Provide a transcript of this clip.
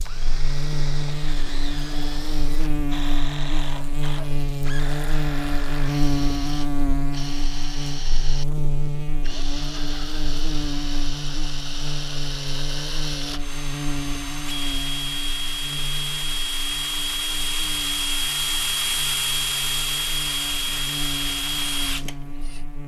(no speech)